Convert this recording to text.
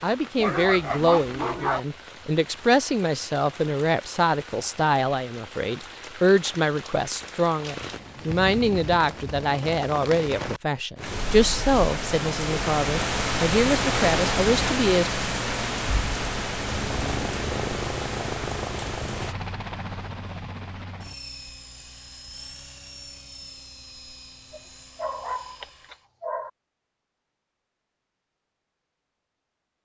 I became very glowing again, and expressing myself in a rhapsodical style, I am afraid, urged my request strongly, reminding the doctor that I had already a profession. "Just so," said Mrs. Micawber. "My dear Mr. Traddles, I wish to be as